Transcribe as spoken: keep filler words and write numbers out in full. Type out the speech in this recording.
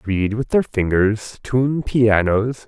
read with their fingers, tune pianos,